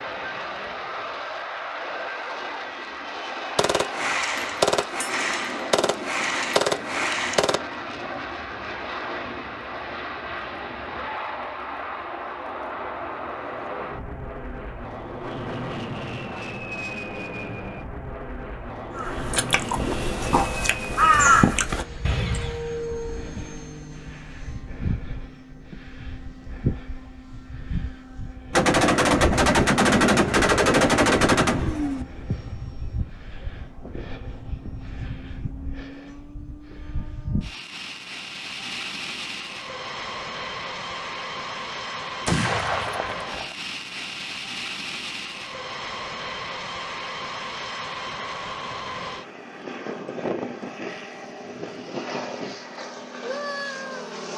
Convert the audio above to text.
(no speech)